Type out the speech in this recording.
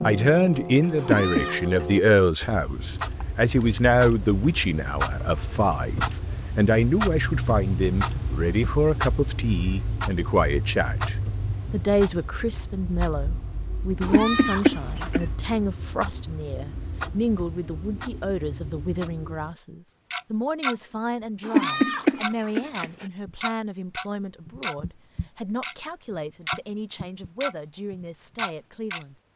I turned in the direction of the Earl's house, as it was now the witching hour of 5, and I knew I should find them ready for a cup of tea and a quiet chat. The days were crisp and mellow, with warm sunshine and a tang of frost in the air, mingled with the woodsy odours of the withering grasses. The morning was fine and dry, and Marianne, in her plan of employment abroad, had not calculated for any change of weather during their stay at Cleveland.